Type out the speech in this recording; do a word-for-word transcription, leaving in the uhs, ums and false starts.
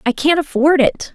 I can't afford it.